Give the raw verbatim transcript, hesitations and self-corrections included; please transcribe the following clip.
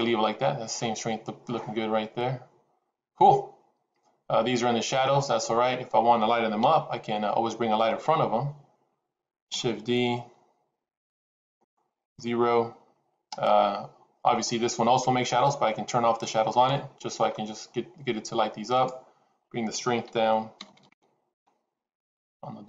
leave it like that. That same strength look, looking good right there. Cool. Uh, these are in the shadows. That's all right. If I want to lighten them up, I can uh, always bring a light in front of them. Shift D, zero. Uh, obviously, this one also makes shadows, but I can turn off the shadows on it just so I can just get, get it to light these up. Bring the strength down on the